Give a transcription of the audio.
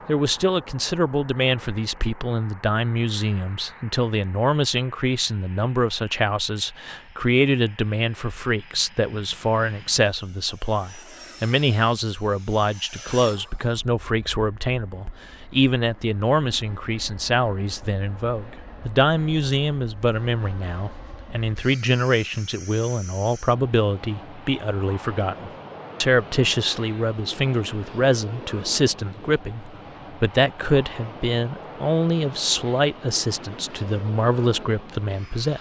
There was still a considerable demand for these people in the dime museums until the enormous increase in the number of such houses created a demand for freaks that was far in excess of the supply, and many houses were obliged to close because no freaks were obtainable, even at the enormous increase in salaries then in vogue. The dime museum is but a memory now, and in 3 generations it will, in all probability, be utterly forgotten. Surreptitiously rub his fingers with resin to assist in the gripping, but that could have been only of slight assistance to the marvelous grip the man possessed.